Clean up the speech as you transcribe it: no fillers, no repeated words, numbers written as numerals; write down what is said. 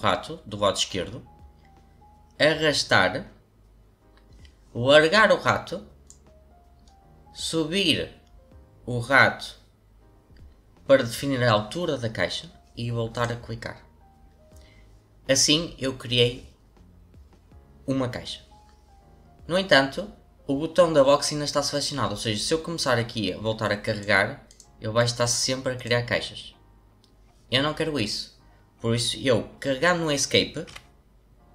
rato do lado esquerdo, arrastar, largar o rato, subir o rato para definir a altura da caixa e voltar a clicar. Assim eu criei uma caixa. No entanto, o botão da box ainda está selecionado, ou seja, se eu começar aqui a voltar a carregar, ele vai estar sempre a criar caixas. Eu não quero isso, por isso eu, carregando no Escape,